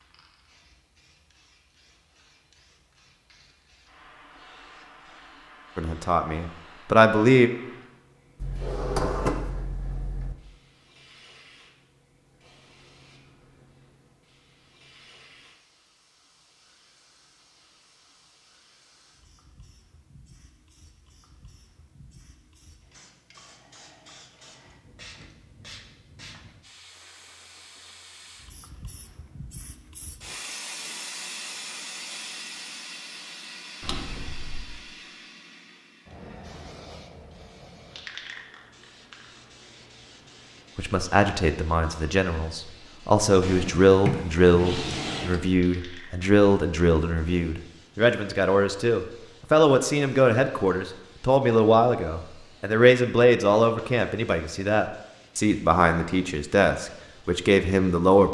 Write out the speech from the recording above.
Had taught me, but I believe which must agitate the minds of the generals. Also, he was drilled and drilled and reviewed, and drilled and drilled and reviewed. The regiment's got orders too. A fellow what seen him go to headquarters told me a little while ago. And they're raising blades all over camp. Anybody can see that. Seat behind the teacher's desk, which gave him the lower